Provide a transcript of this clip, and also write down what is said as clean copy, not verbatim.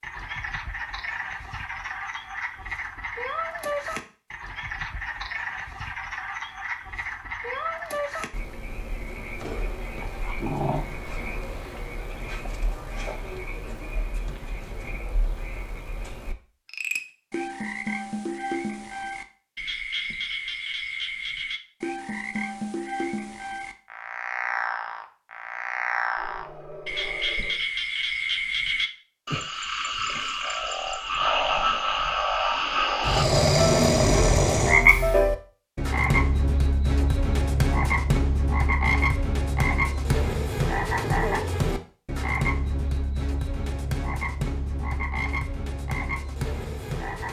(no speech)